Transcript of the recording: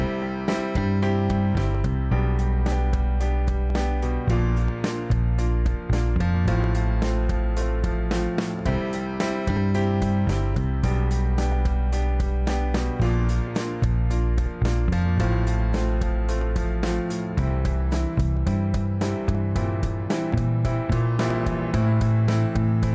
(no speech)